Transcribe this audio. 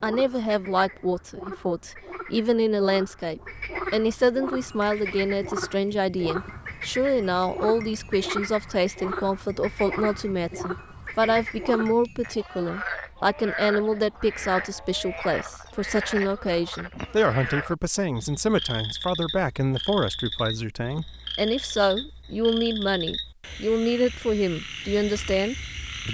I never have liked water, he thought, even in a landscape. And he suddenly smiled again at a strange idea. Surely now all these questions of taste and comfort ought not to matter. But I've become more particular, like an animal that picks out a special place for such an occasion. They are hunting for pasangs and scimitines farther back in the forest, replied Zutang. And if so, you will need money. You will need it for him. Do you understand?